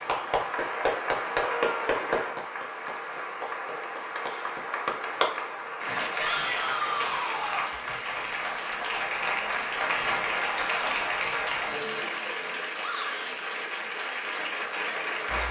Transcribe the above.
(no speech)